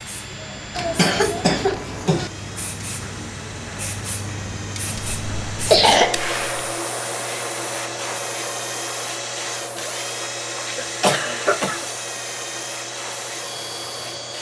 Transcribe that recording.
(no speech)